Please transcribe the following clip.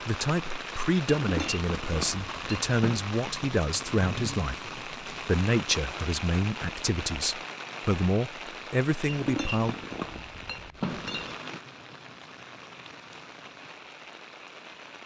The type predominating in a person determines what he does throughout his life, the nature of his main activities. Furthermore, everything will be piled